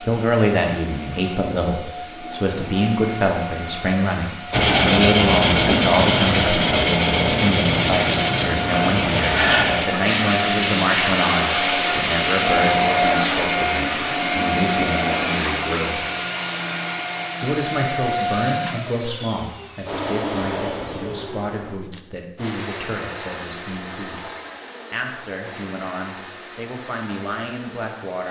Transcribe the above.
Killed early that evening, 8 but little, so as to be in good fettle for his spring running, which to me alone affects all the country, and singing and fighting there is no one here. The night noises of the marsh went on, but never a bird or beast spoke to him, and a new feeling of injury grew. Nor does my throat burn or grow small, as it did when I hit the blue spotted root that Ubu the turtle said was green food. After, he went on, they will find me lying in the black water